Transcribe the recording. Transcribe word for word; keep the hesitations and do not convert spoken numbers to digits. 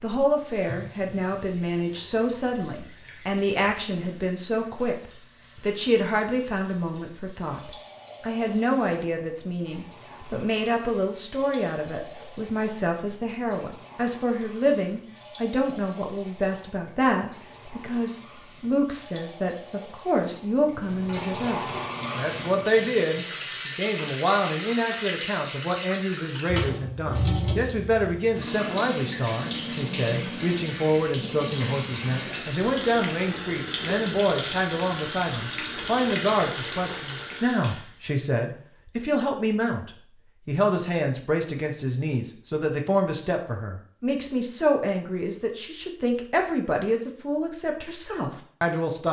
The whole affair had now been managed so suddenly, and the action had been so quick, that she had hardly found a moment for thought. I had no idea of its meaning, but made up a little story out of it, with myself as the heroine. As for her living, I don't know what will be best about that, because Luke says that of course you'll come and live with us. That's what they did. He gave them a wild and inaccurate account of what Andrews' raiders had done. "Guess we'd better begin to step lively, Star," he said, reaching forward and stroking the horse's neck. As they went down the main street, men and boys tagged along beside them, plying the guards with questions. "Now," she said, "if you'll help me mount." He held his hands braced against his knees so that they formed a step for her. "Makes me so angry is that she should think everybody is a fool except herself." Gradual stopped.